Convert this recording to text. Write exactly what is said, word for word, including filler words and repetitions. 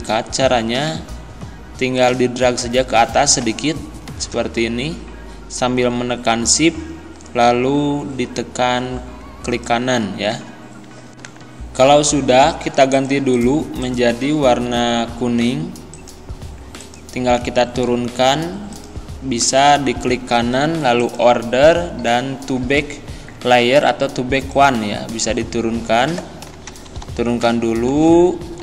Caranya tinggal di drag saja ke atas sedikit seperti ini sambil menekan shift lalu ditekan klik kanan ya. Kalau sudah, kita ganti dulu menjadi warna kuning. Tinggal kita turunkan, bisa diklik kanan lalu order dan to back layer atau to back one ya, bisa diturunkan. Turunkan dulu.